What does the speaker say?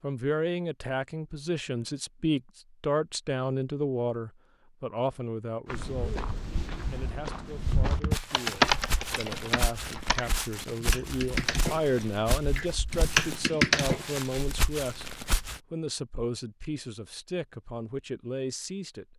From varying attacking positions, its beak darts down into the water, but often without result, and it has to go farther afield. Then at last it captures a little eel, tired now, and had just stretched itself out for a moment's rest, when the supposed pieces of stick upon which it lay seized it